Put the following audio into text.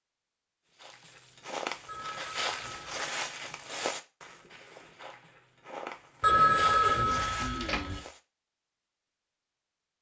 (no speech)